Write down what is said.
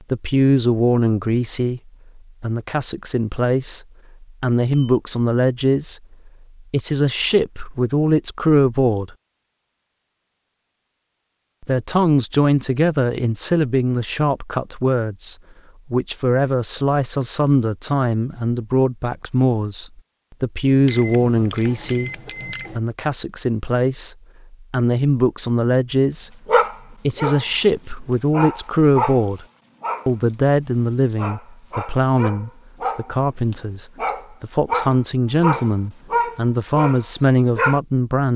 The pews are worn and greasy, and the cassocks in place, and the hymn books on the ledges. It is a ship with all its crew aboard. Their tongues join together in syllabing the sharp-cut words, which forever slice asunder time and the broad-backed moors. The pews are worn and greasy, and the cassocks in place, and the hymn books on the ledges. It is a ship with all its crew aboard, all the dead and the living, the ploughmen, the carpenters, the fox-hunting gentlemen, and the farmers smelling of mutton bran